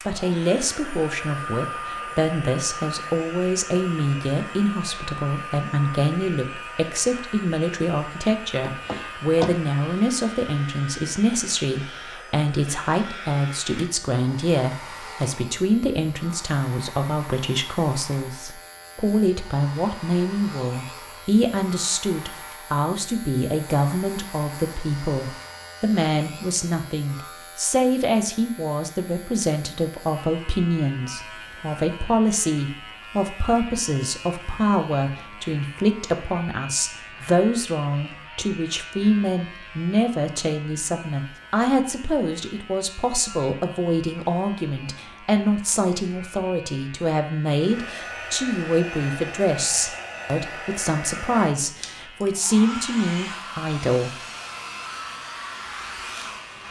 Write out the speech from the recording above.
but a less proportion of width than this has always a meager, inhospitable and ungainly look, except in military architecture, where the narrowness of the entrance is necessary, and its height adds to its grandeur, as between the entrance towers of our British castles. Call it by what name you will, he understood ours to be a government of the people. The man was nothing, save as he was the representative of opinions, of a policy, of purposes, of power to inflict upon us those wrongs to which free men never tamely submit. I had supposed it was possible, avoiding argument and not citing authority, to have made to you a brief address, but with some surprise, for it seemed to me idle.